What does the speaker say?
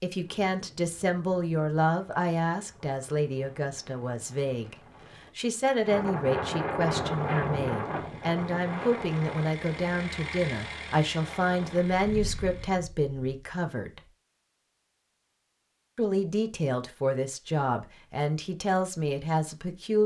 "If you can't dissemble your love?" I asked, as Lady Augusta was vague. She said at any rate she'd question her maid, and I'm hoping that when I go down to dinner I shall find the manuscript has been recovered. Really detailed for this job, and he tells me it has a peculiar